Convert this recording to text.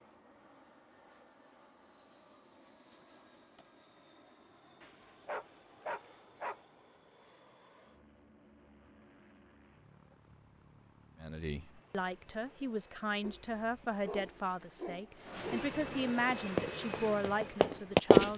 Vanity. Liked her, he was kind to her for her dead father's sake, and because he imagined that she bore a likeness to the child